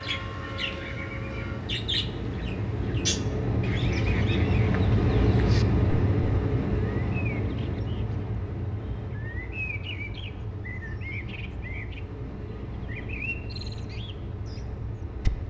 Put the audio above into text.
(no speech)